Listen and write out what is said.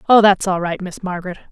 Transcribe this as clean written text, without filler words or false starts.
Oh, that's all right, Miss Margaret.